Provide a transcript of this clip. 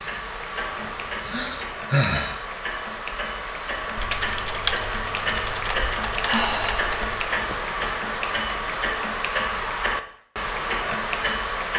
(no speech)